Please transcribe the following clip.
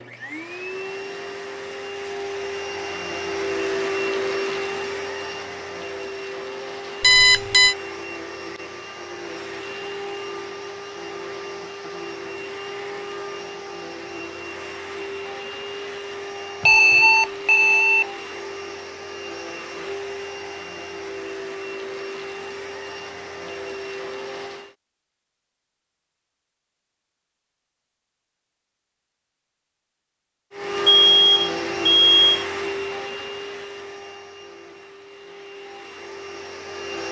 (no speech)